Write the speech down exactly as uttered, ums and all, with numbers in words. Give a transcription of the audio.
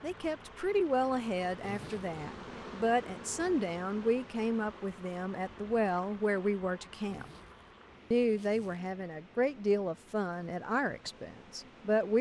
They kept pretty well ahead after that, but at sundown we came up with them at the well where we were to camp. We knew they were having a great deal of fun at our expense, but we